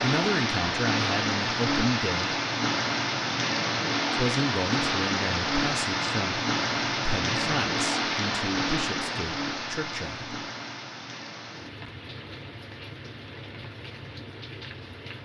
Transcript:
Another encounter I had on an open day was in going through a narrow passage from Penny Flats into Bishopsgate Churchyard.